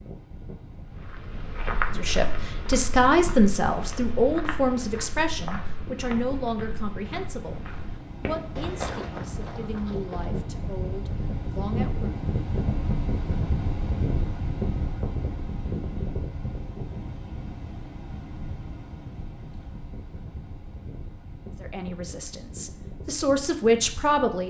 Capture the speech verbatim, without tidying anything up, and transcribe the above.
disguise themselves through old forms of expression which are no longer comprehensible. What is the use of giving new life to old, long outgrown? Is there any resistance, the source of which probably